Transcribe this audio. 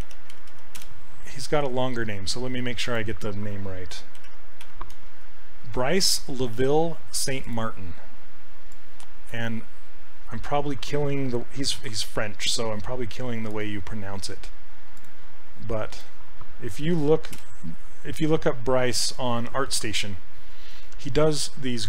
He's got a longer name, so let me make sure I get the name right. Bryce LaVille St. Martin. And I'm probably killing the... He's French, so I'm probably killing the way you pronounce it. But if you look up Bryce on ArtStation, he does these